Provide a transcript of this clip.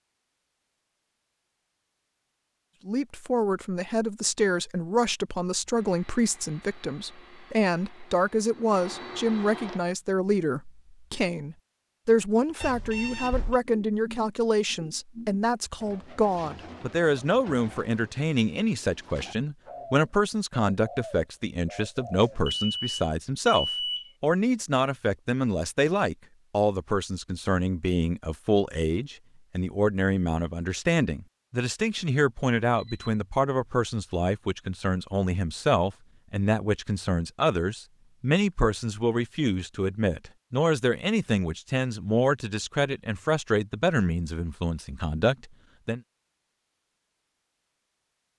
Leaped forward from the head of the stairs and rushed upon the struggling priests and victims. And, dark as it was, Jim recognized their leader, Cain. There's one factor you haven't reckoned in your calculations, and that's called God. But there is no room for entertaining any such question when a person's conduct affects the interest of no persons besides himself, or needs not affect them unless they like, all the persons concerning being of full age and the ordinary amount of understanding. The distinction here pointed out between the part of a person's life which concerns only himself and that which concerns others, many persons will refuse to admit. Nor is there anything which tends more to discredit and frustrate the better means of influencing conduct